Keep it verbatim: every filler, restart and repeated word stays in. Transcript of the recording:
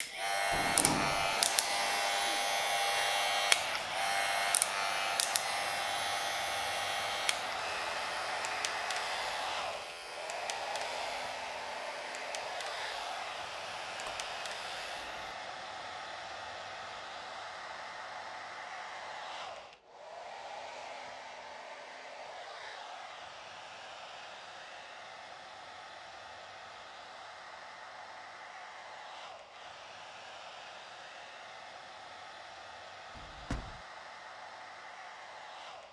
(no speech)